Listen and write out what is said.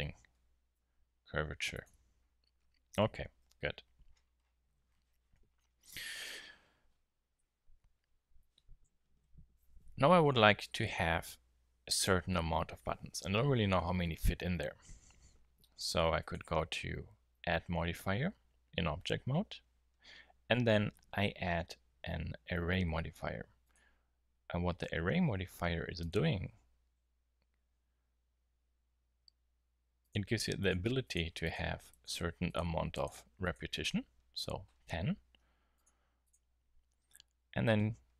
curvature. Okay, good. Now I would like to have a certain amount of buttons. I don't really know how many fit in there. So I could go to Add Modifier in Object Mode, and then I add an Array modifier. And what the Array modifier is doing, it gives you the ability to have a certain amount of repetition, so 10, and then